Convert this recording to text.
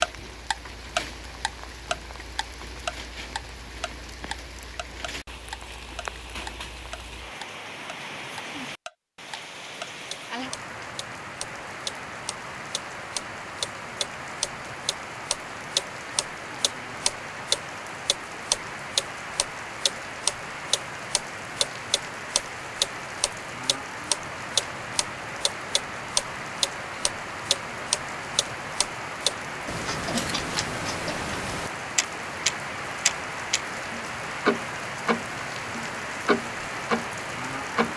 (no speech)